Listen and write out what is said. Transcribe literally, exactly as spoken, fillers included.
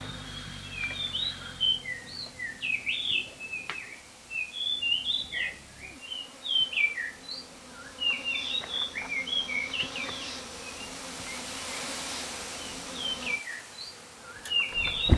(no speech)